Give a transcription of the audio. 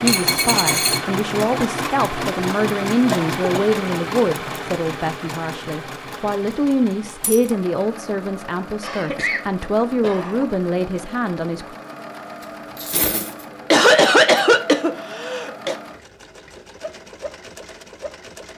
"You a spy, and we shall all be scalped for the murdering Injuns we're waiting in the wood," said old Becky harshly, while little Eunice hid in the old servant's ample skirts, and 12-year-old Reuben laid his hand on his...